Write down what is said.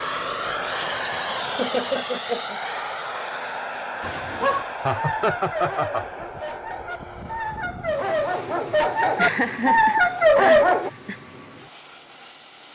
(no speech)